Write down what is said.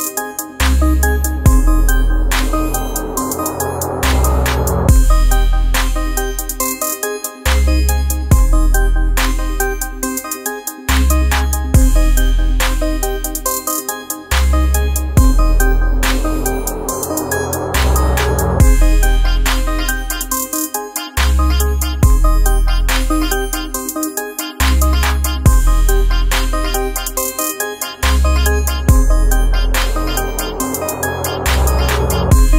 (no speech)